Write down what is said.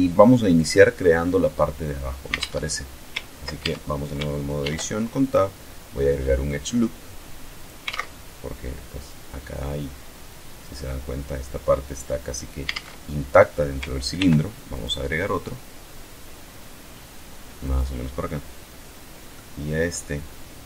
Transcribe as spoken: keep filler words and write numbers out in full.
y vamos a iniciar creando la parte de abajo, ¿les parece? Así que vamos de nuevo al modo edición con Tab, voy a agregar un Edge Loop, porque pues acá hay, si se dan cuenta, esta parte está casi que intacta dentro del cilindro. Vamos a agregar otro, más o menos por acá, y a este